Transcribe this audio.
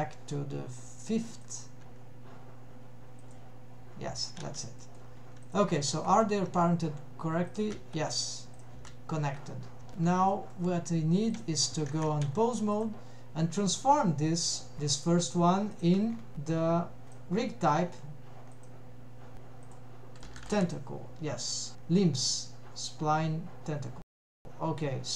back to the 5th. Yes, that's it. Okay, so are they parented correctly? Yes, connected. Now what we need is to go on pose mode and transform this first one in the rig type tentacle. Yes, limbs, spline, tentacle. Okay,